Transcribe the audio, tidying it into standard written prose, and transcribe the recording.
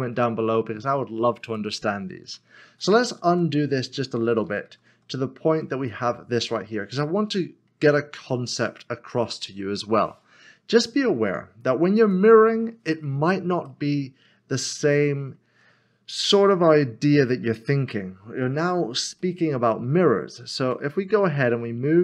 down below because I would love to understand these. So let's undo this just a little bit to the point that we have this right here, because I want to get a concept across to you as well. Just be aware that when you're mirroring, it might not be the same sort of idea that you're thinking. You're now speaking about mirrors. So if we go ahead and we move